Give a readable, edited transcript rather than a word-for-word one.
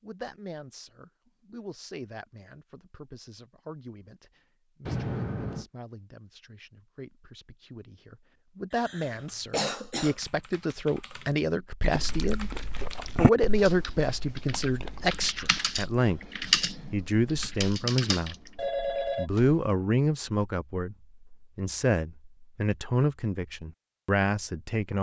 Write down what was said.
Would that man, sir, we will say that man for the purposes of argument," Mr. Wing made a smiling demonstration of great perspicuity here, "would that man, sir, be expected to throw any other capacity in? Or would any other capacity be considered extra?" At length he drew the stem from his mouth, blew a ring of smoke upward, and said, in a tone of conviction, "Grass had taken